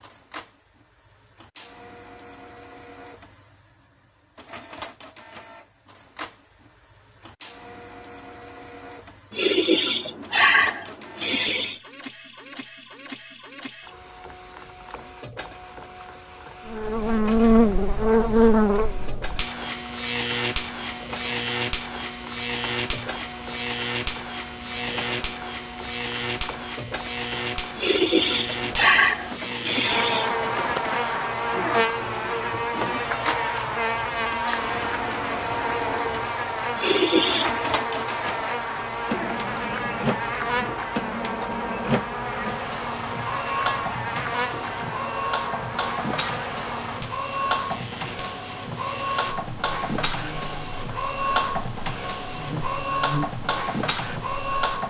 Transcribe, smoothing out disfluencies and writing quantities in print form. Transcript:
(no speech)